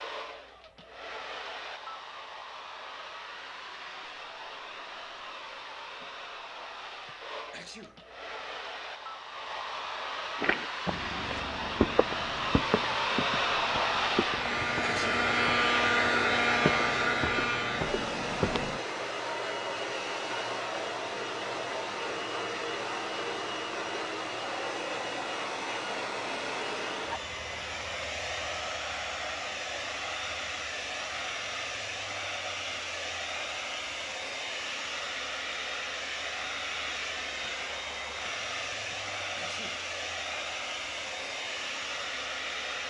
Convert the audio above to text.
Action.